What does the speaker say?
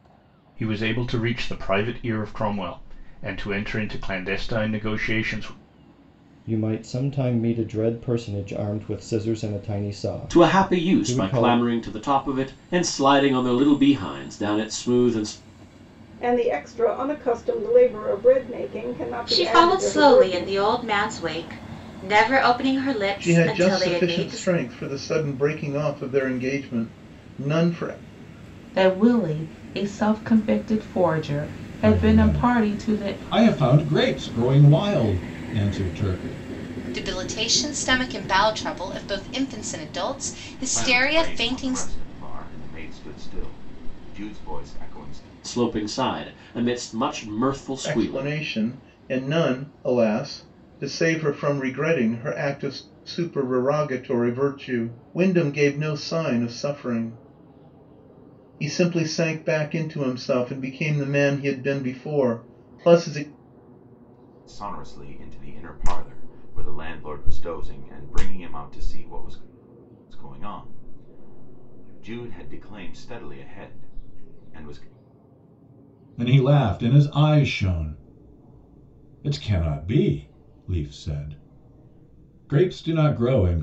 He was able to reach the private ear of Cromwell, and to enter into clandestine negotiations. You might sometime meet a dread personage armed with scissors and a tiny saw. To a happy use by clambering to the top of it and sliding on their little behinds down its smooth and the extra unaccustomed labor of bread-making cannot be. She followed slowly in the old man's wake, never opening her lips until they had made. She had just sufficient strength for the sudden breaking off of their engagement. None for. That Willie, a self-convicted forger, had been a party to the. I have found grapes growing wild, answered Turkey. Debilitation, stomach and bowel trouble of both infants and adults, hysteria, fainting. The maid stood still. Jude's voice echoing. Sloping side, amidst much mirthful squealing. Explanation, and none, alas, to save her from regretting her act of supererogatory virtue. Wyndham gave no sign of suffering. He simply sank back into himself and became the man he had been before, plus his sonorously into the inner parlor, where the landlord was dozing and bringing him out to see what was going on. Jude had declaimed steadily ahead, and was. And he laughed, and his eyes shone. It cannot be, Leaf said. Grapes do not grow in